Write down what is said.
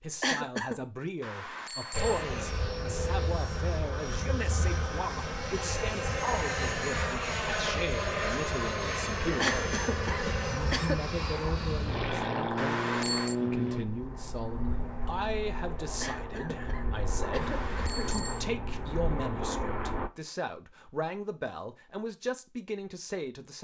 His style has a brio, a poise, a savoir-faire, a je ne sais quoi, which stamps all of his work with the cachet of literary superiority. Never get over a loss, he continued solemnly. I have decided, I said, to take your manuscript. The sound rang the bell and was just beginning to say to the